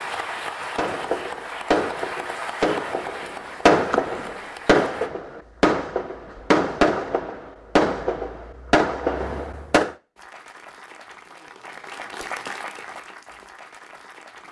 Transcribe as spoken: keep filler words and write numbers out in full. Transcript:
(no speech)